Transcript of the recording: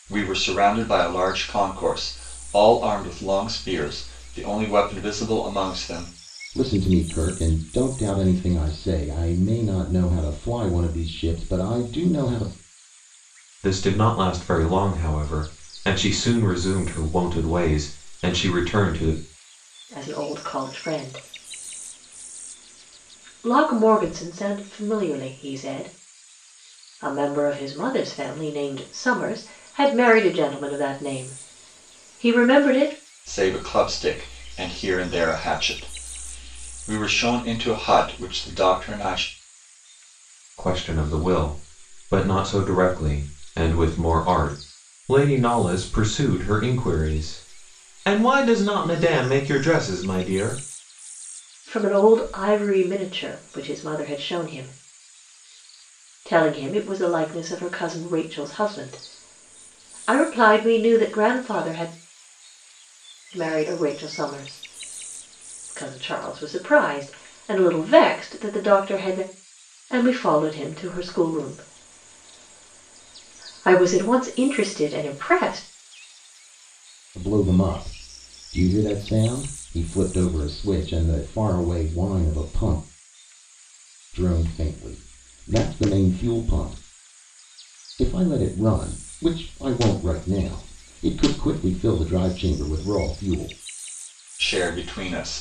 We were surrounded by a large concourse, all armed with long spears, the only weapon visible amongst them. Listen to me, Kirk, and don't doubt anything I say. I may not know how to fly one of these ships, but I do know how to... This did not last very long, however, and she soon resumed her wonted ways, and she returned to... as an old college friend. Locke Morganson sounded familiarly, he said. A member of his mother's family, named Summers, had married a gentleman of that name. He remembered it, save a club stick, and here and there a hatchet. We were shown into a hut which the doctor and I... Question of the will, but not so directly, and with more art. Lady Nollis pursued her inquiries. And why does not Madame make your dresses, my dear? From an old ivory miniature which his mother had shown him, telling him it was the likeness of her cousin Rachel's husband. I replied we knew that grandfather had married a Rachel Summers. Cousin Charles was surprised and a little vexed that the doctor had, and we followed him to her schoolroom. I was at once interested and impressed. Blow them up. Do you hear that sound? He flipped over a switch and the faraway whine of a pump droned faintly. That's the main fuel pump. If I let it run, which I won't right now, it could quickly fill the drive chamber with raw fuel. Shared between us.